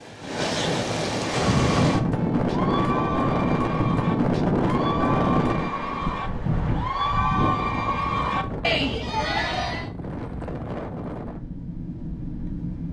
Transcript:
(no speech)